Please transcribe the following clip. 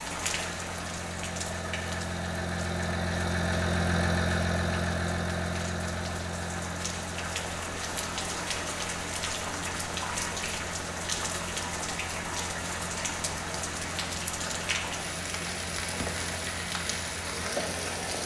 (no speech)